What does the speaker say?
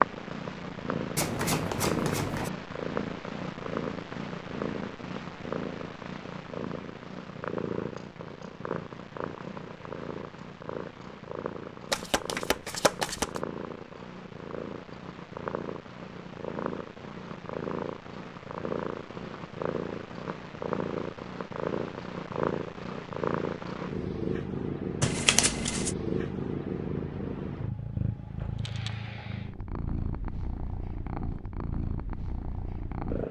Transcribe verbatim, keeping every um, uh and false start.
(no speech)